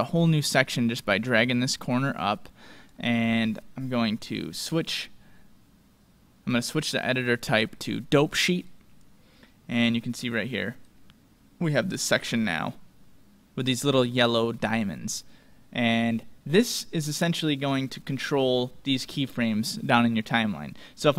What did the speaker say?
a whole new section just by dragging this corner up, and I'm going to switch the editor type to dope sheet, and you can see right here we have this section now with these little yellow diamonds, and this is essentially going to control these keyframes down in your timeline. So if